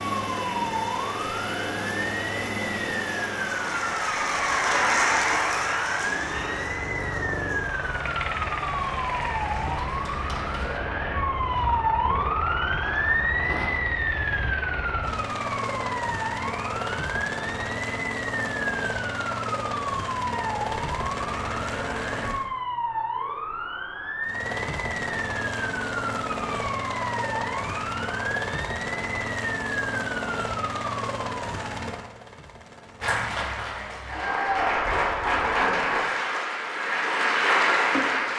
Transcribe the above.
(no speech)